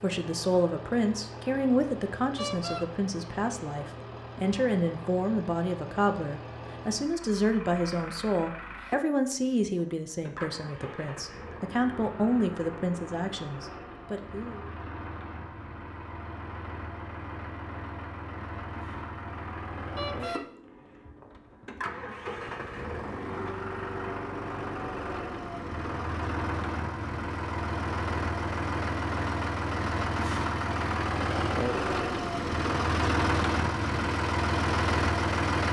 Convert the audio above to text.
Or should the soul of a prince, carrying with it the consciousness of the prince's past life, enter and inform the body of a cobbler, as soon as deserted by his own soul, everyone sees he would be the same person with the prince, accountable only for the prince's actions. But who?